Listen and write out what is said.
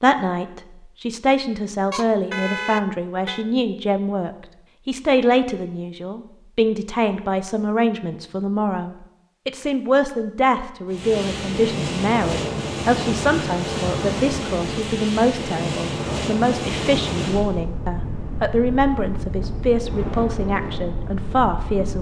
That night, she stationed herself early near the foundry where she knew Jem worked. He stayed later than usual, being detained by some arrangements for the morrow. It seemed worse than death to reveal her condition to Mary. Elsie sometimes thought that this course would be the most terrible, the most efficient warning her, at the remembrance of his fierce repulsing action and far fiercer